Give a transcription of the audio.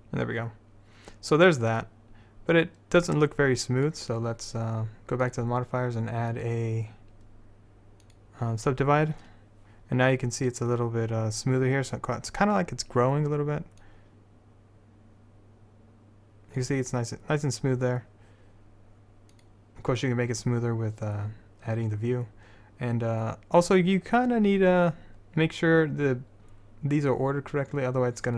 And there we go. So there's that. But it doesn't look very smooth, so let's go back to the modifiers and add a subdivide. And now you can see it's a little bit smoother here, so it's kind of like it's growing a little bit. You can see it's nice and smooth there. Of course, you can make it smoother with adding the view. And also, you kind of need to make sure these are ordered correctly, otherwise it's going to